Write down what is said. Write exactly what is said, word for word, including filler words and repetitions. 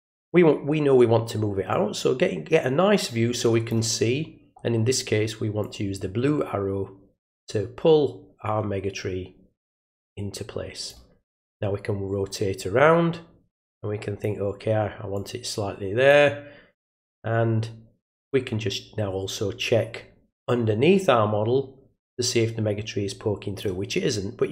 we want, we know we want to move it out. So get, get a nice view so we can see. And in this case, we want to use the blue arrow to pull our mega tree into place. Now we can rotate around and we can think, okay, I want it slightly there. And we can just now also check underneath our model to see if the mega tree is poking through, which it isn't, but